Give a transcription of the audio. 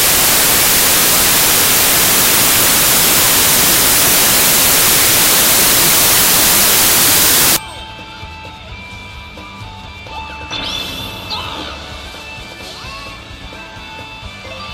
(no speech)